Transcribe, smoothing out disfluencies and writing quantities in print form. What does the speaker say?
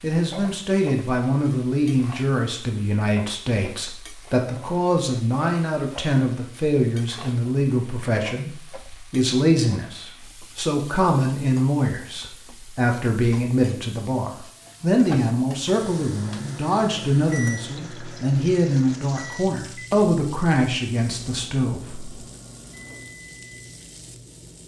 It has been stated by one of the leading jurists in the United States that the cause of 9 out of 10 of the failures in the legal profession is laziness, so common in lawyers after being admitted to the bar. Then the animal circled the room, dodged another missile, and hid in a dark corner, with a crash against the stove.